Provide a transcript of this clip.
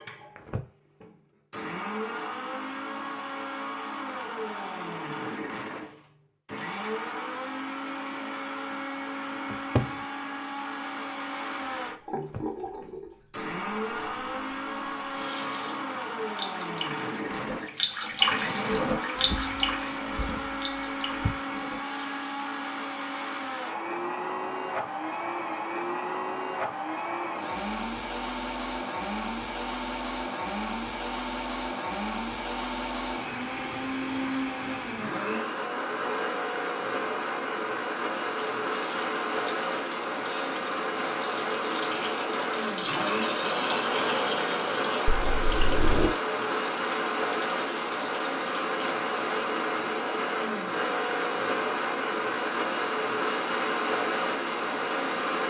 (no speech)